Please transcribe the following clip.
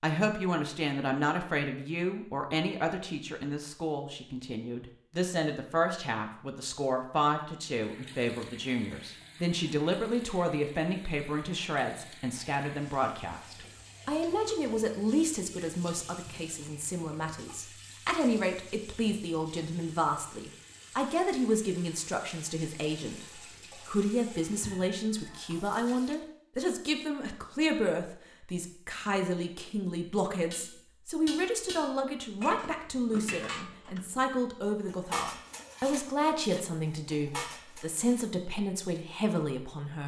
I hope you understand that I'm not afraid of you or any other teacher in this school, she continued. This ended the first half with the score 5-2 in favor of the juniors. Then she deliberately tore the offending paper into shreds and scattered them broadcast. I imagine it was at least as good as most other cases in similar matters. At any rate, it pleased the old gentleman vastly. I gathered he was giving instructions to his agent. Could he have business relations with Cuba, I wondered? Let us give them a clear berth, these Kaiserly kingly blockheads. So we registered our luggage right back to Lucerne and cycled over the Gothard. I was glad she had something to do. The sense of dependence weighed heavily upon her.